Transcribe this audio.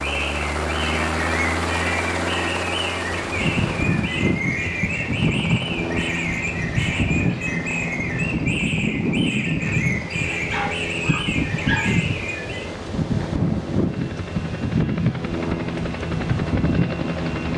(no speech)